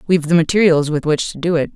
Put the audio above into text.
We've the materials with which to do it.